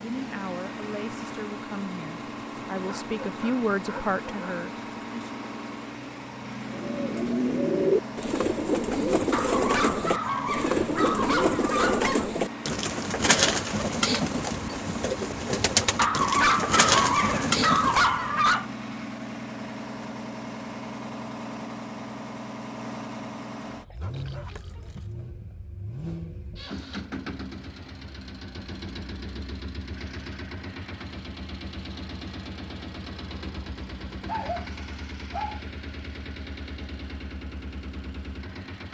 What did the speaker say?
In an hour a lay sister will come here. I will speak a few words apart to her.